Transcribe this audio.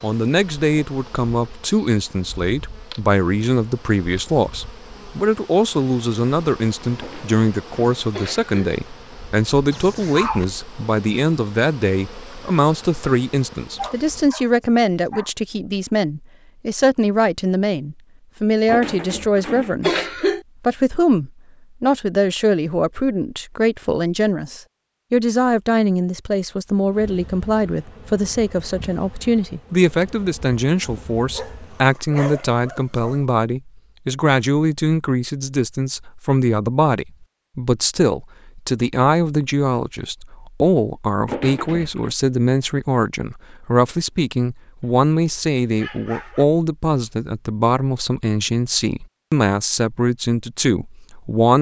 On the next day it would come up 2 instants late by reason of the previous loss, but it also loses another instant during the course of the second day, and so the total lateness by the end of that day amounts to 3 instants. The distance you recommend at which to keep these men is certainly right in the main. Familiarity destroys reverence. But with whom? Not with those surely who are prudent, grateful, and generous. Your desire of dining in this place was the more readily complied with for the sake of such an opportunity. The effect of this tangential force, acting on the tide compelling body, is gradually to increase its distance from the other body. But still, to the eye of the geologist, all are of aqueous or sedimentary origin. Roughly speaking, one may say they were all deposited at the bottom of some ancient sea. The mass separates into 2, one